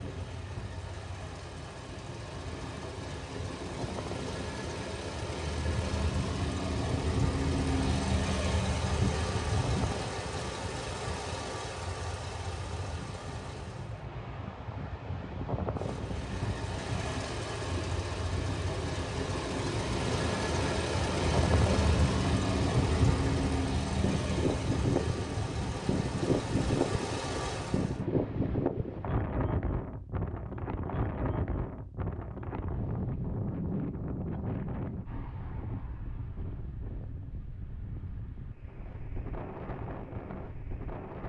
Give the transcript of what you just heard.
(no speech)